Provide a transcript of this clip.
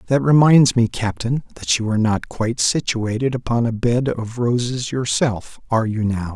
That reminds me, Captain, that you are not quite situated upon a bed of roses yourself, are you now?